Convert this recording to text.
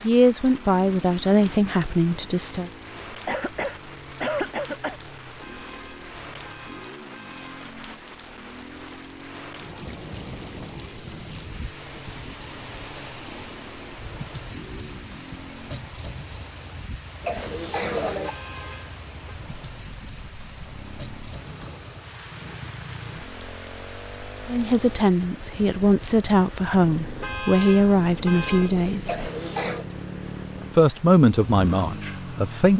Years went by without anything happening to disturb. During his attendance, he at once set out for home, where he arrived in a few days. First moment of my march, a faint